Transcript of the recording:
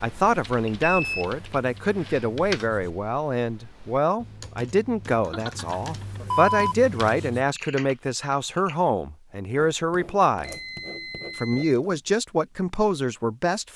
I thought of running down for it, but I couldn't get away very well, and, well, I didn't go, that's all. But I did write and ask her to make this house her home, and here is her reply. From you was just what composers were best